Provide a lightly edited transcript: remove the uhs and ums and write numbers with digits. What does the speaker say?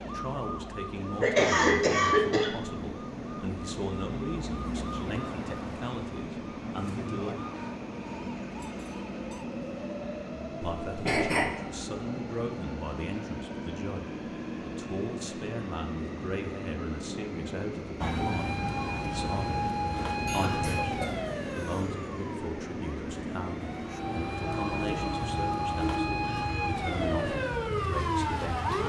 The trial was taking more time than thought possible, and he saw no reason for such lengthy technicalities and the delay. Life out of the church was suddenly broken by the entrance of the judge, a tall, spare man with grey hair and a serious outlook upon life. Sorry, the bones of hopeful tributes of how the combinations of circumstances determine often the greatest event.